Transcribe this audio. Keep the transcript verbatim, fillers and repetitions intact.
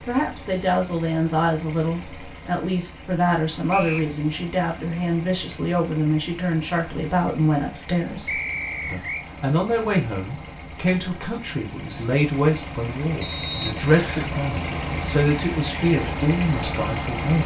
Perhaps they dazzled Anne's eyes a little. At least, for that or some other reason, she dabbed her hand viciously over them as she turned sharply about and went upstairs. And on their way home came to a country that was laid waste by war and a dreadful famine, so that it was feared all must die for want.